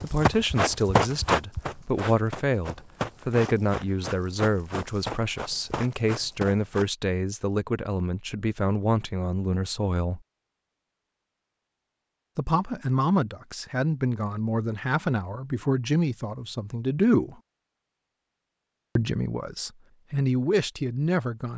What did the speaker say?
The partition still existed, but water failed, for they could not use their reserve, which was precious, in case during the first days the liquid element should be found wanting on lunar soil. The Papa and Mamma ducks hadn't been gone more than half an hour before Jimmy thought of something to do. Jimmy was, and he wished he had never gone